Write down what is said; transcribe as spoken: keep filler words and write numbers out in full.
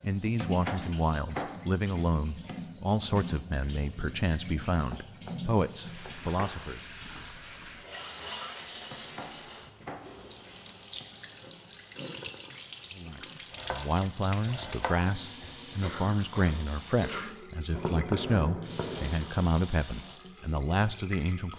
In these Washington wilds, living alone, all sorts of men may perchance be found, poets, philosophers, wildflowers, the grass, and the farmer's grain are fresh, as if, like the snow, they had come out of heaven, and the last of the angel